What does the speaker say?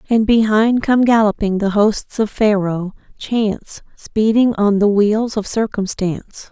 And behind come galloping the hosts of Pharaoh, chance, speeding on the wheels of circumstance.